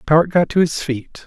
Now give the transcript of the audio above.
Bart got to his feet.